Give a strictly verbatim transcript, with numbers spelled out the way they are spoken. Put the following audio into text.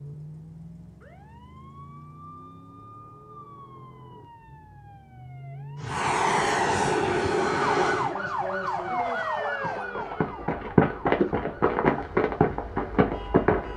(no speech)